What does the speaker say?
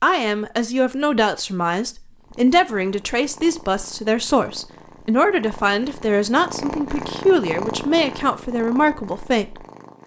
I am, as you have no doubt surmised, endeavouring to trace these busts to their source, in order to find if there is not something peculiar which may account for their remarkable fate.